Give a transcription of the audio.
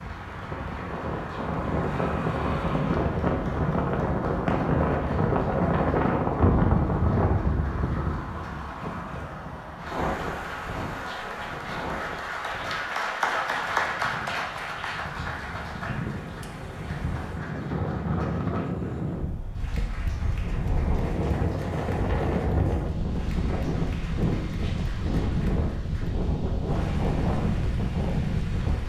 (no speech)